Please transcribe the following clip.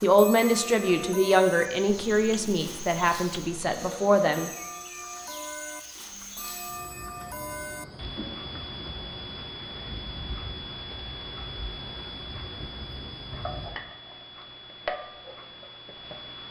The old men distribute to the younger any curious meats that happen to be set before them.